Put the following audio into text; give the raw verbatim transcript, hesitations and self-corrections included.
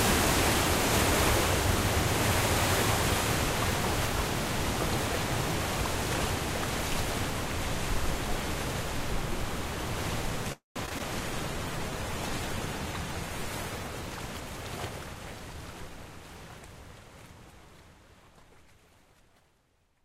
(no speech)